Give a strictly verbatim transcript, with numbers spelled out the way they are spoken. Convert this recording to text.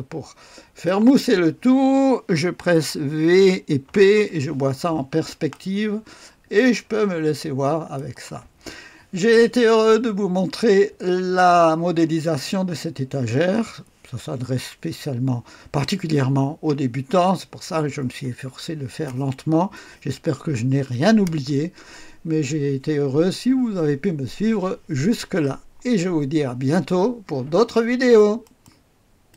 Pour faire mousser le tout, je presse V et P, et je vois ça en perspective, et je peux me laisser voir avec ça. J'ai été heureux de vous montrer la modélisation de cette étagère. Ça s'adresse spécialement, particulièrement aux débutants, c'est pour ça que je me suis efforcé de le faire lentement. J'espère que je n'ai rien oublié, mais j'ai été heureux si vous avez pu me suivre jusque-là. Et je vous dis à bientôt pour d'autres vidéos.